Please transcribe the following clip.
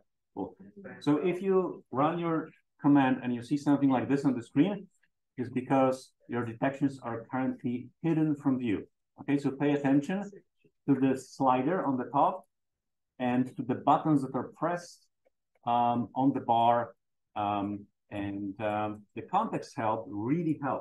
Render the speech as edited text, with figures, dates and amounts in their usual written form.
Cool. So if you run your command and you see something like this on the screen, it's because your detections are currently hidden from view. Okay, so pay attention to the slider on the top and to the buttons that are pressed on the bar, and the context help really helps.